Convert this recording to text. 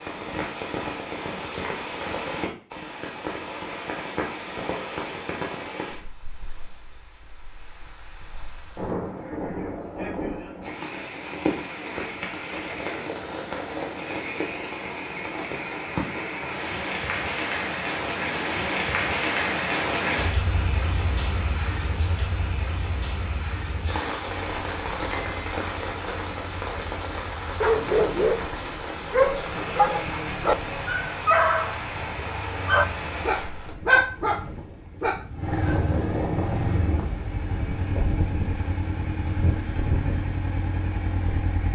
(no speech)